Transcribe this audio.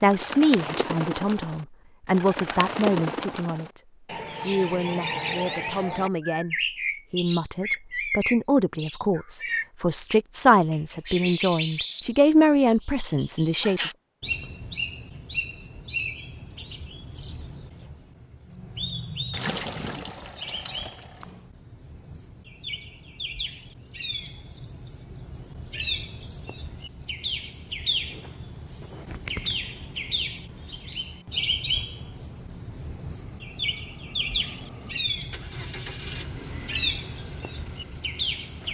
Now Smee had found the tom-tom, and was at that moment sitting on it. "You will never hear the tom-tom again," he muttered, but inaudibly, of course, for strict silence had been enjoined. She gave Marianne presents in the shape of